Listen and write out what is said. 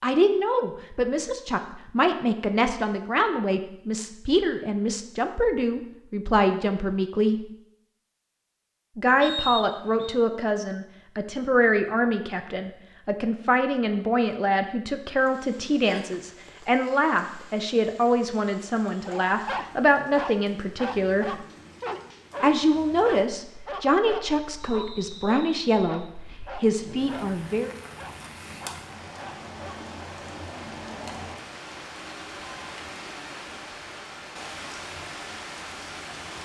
I didn't know, but Mrs. Chuck might make a nest on the ground the way Miss Peter and Miss Jumper do, replied Jumper meekly. Guy Pollock wrote to a cousin, a temporary army captain, a confiding and buoyant lad who took Carol to tea dances and laughed, as she had always wanted someone to laugh, about nothing in particular. As you will notice, Johnny Chuck's coat is brownish yellow. His feet are very...